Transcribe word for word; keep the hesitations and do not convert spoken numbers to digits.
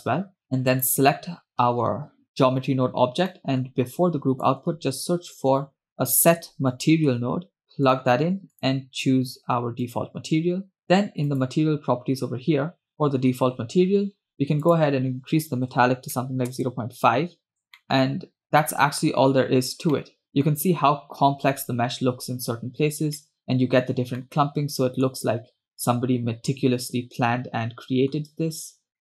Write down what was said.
well, and then select our geometry node object, and before the group output, just search for a set material node, plug that in and choose our default material. Then in the material properties over here, for the default material, we can go ahead and increase the metallic to something like zero point five, and that's actually all there is to it. You can see how complex the mesh looks in certain places, and you get the different clumping, so it looks like somebody meticulously planned and created this.